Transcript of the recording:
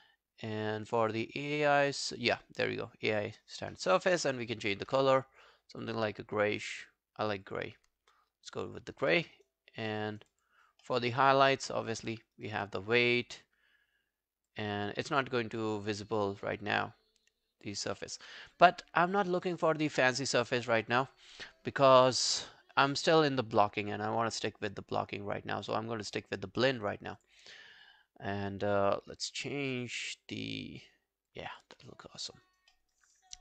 And for the AI, yeah, there we go, AI standard surface, and we can change the color, something like a grayish. I like gray. Let's go with the gray. And for the highlights, obviously we have the weight, and it's not going to visible right now, the surface, but I'm not looking for the fancy surface right now because I'm still in the blocking and I want to stick with the blocking right now. So I'm going to stick with the blend right now. And let's change the, yeah, that looks awesome.